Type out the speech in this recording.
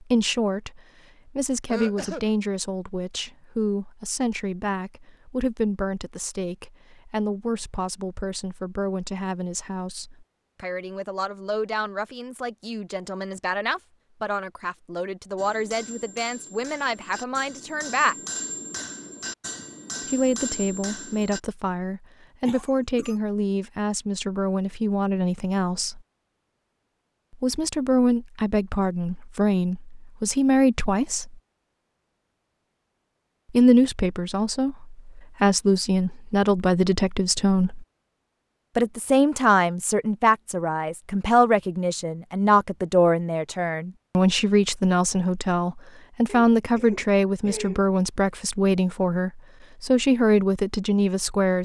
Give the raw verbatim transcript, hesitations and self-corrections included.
In short, Missus Kebby was a dangerous old witch who, a century back, would have been burnt at the stake, and the worst possible person for Berwin to have in his house. Pirating with a lot of low-down ruffians like you, gentlemen, is bad enough, but on a craft loaded to the water's edge with advanced women, I've half a mind to turn back. She laid the table, made up the fire, and before taking her leave, asked Mister Berwin if he wanted anything else. Was Mister Berwin, I beg pardon, Vrain, was he married twice? In the newspapers also? Asked Lucian, nettled by the detective's tone. But at the same time, certain facts arise, compel recognition, and knock at the door in their turn. When she reached the Nelson Hotel, and found the covered tray with Mister Berwin's breakfast waiting for her, so she hurried with it to Geneva Square